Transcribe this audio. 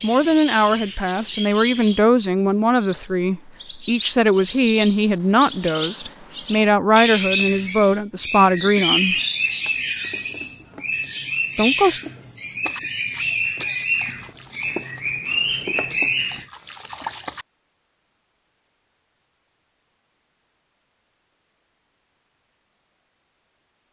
More than an hour had passed, and they were even dozing, when one of the three, each said it was he, and he had not dozed, made out Riderhood in his boat at the spot agreed on. Don't go...